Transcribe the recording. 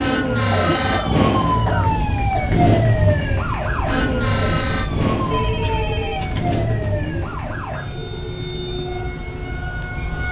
(no speech)